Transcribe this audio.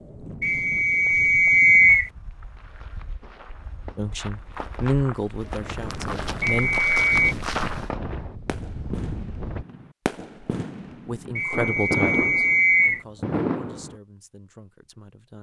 Junction mingled with their shouts with incredible titles, and causing more disturbance than drunkards might have done.